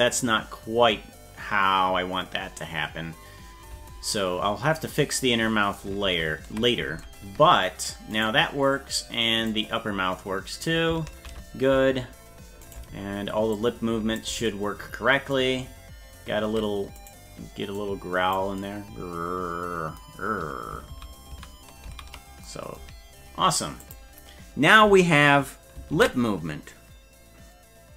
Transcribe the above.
That's not quite how I want that to happen. So I'll have to fix the inner mouth layer later. But now that works, and the upper mouth works too. Good. And all the lip movements should work correctly. Got a little... get a little growl in there. Grrr, grrr. So, awesome. Now we have lip movement.